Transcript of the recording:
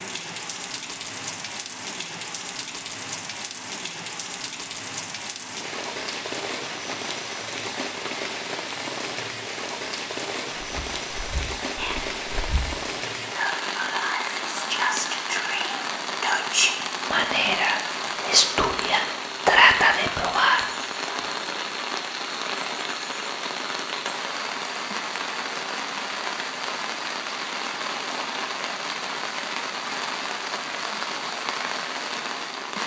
Manera, estudia, trata de probar.